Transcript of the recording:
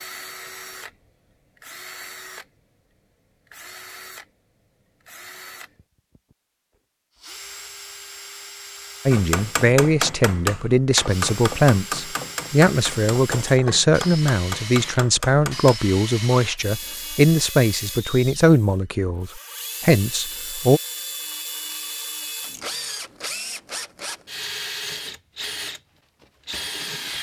Arranging various tender but indispensable plants. The atmosphere will contain a certain amount of these transparent globules of moisture in the spaces between its own molecules. Hence, all